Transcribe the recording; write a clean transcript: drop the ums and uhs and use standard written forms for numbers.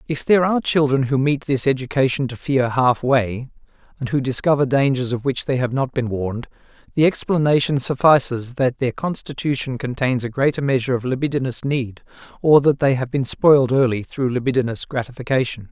If there are children who meet this education to fear halfway, and who discover dangers of which they have not been warned, the explanation suffices that their constitution contains a greater measure of libidinous need, or that they have been spoiled early through libidinous gratification.